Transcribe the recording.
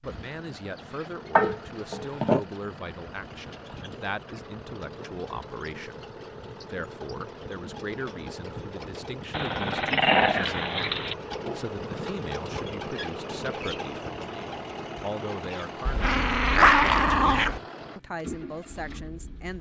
But man is yet further ordered to a still nobler vital action, and that is intellectual operation. Therefore, there was greater reason for the distinction of these two forces in man, so that the female should be produced separately from the male, although they are carnal in their constitution. Ties in both sections, and